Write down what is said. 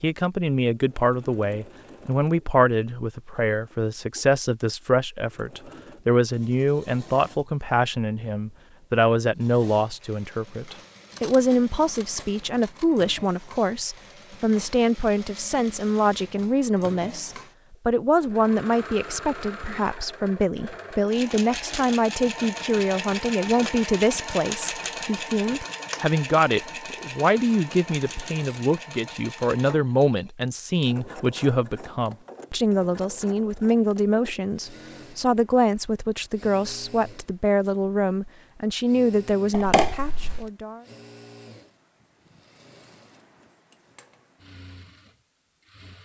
He accompanied me a good part of the way, and when we parted with a prayer for the success of this fresh effort, there was a new and thoughtful compassion in him that I was at no loss to interpret. It was an impulsive speech, and a foolish one, of course, from the standpoint of sense and logic and reasonableness, but it was one that might be expected, perhaps, from Billy. "Billy, the next time I take you curio hunting, it won't be to this place," he fumed. "Having got it, why do you give me the pain of looking at you for another moment and seeing what you have become?" Watching the little scene with mingled emotions, saw the glance with which the girl swept the bare little room, and she knew that there was not a patch or dar.